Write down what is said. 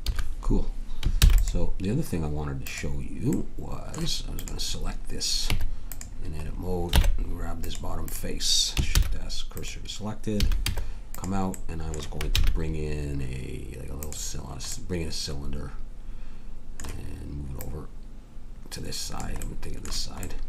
Cool. So the other thing I wanted to show you was I was going to select this in edit mode and grab this bottom face. Shift S, cursor selected, come out, and I was going to bring in a cylinder and move it over to this side. I'm thinking this side.